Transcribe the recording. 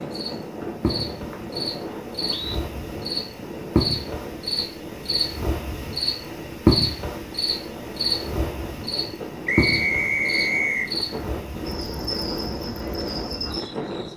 (no speech)